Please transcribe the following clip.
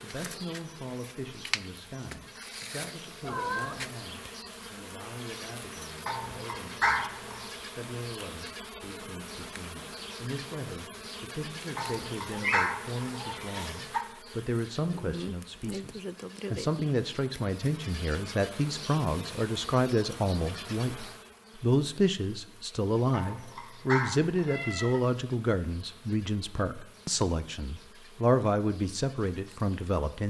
The best known fall of fishes from the sky, that which occurred at Mount Miles in the Valley of Abigail, February 11, 1869. In this weather, the fishes are said to have been about 4 inches long, but there is some question of species. And something that strikes my attention here is that these frogs are described as almost white. Those fishes, still alive, were exhibited at the Zoological Gardens, Regent's Park. Selection. Larvae would be separated from developed